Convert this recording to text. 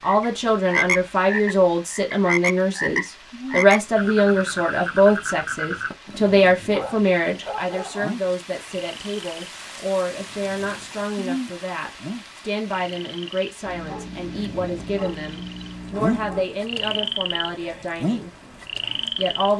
All the children under 5 years old sit among the nurses, the rest of the younger sort of both sexes, till they are fit for marriage, either serve those that sit at table, or, if they are not strong enough for that, stand by them in great silence and eat what is given them, nor have they any other formality of dining. Yet all